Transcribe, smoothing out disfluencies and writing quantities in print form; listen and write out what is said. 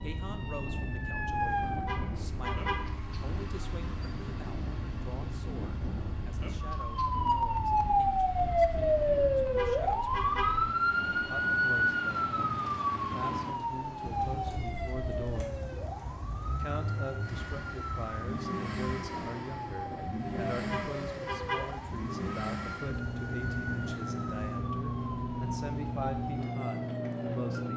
Pahan rose from the couch of Oberon, smiling, only to swing quickly about with drawn sword as the shadow of a noise impinged upon his ears from the shadows behind him. Up close they come, fastened him to a post before the door. Count of destructive fires, the woods are younger, and are composed of smaller trees about a foot to 18 inches in diameter, and 75 feet high, mostly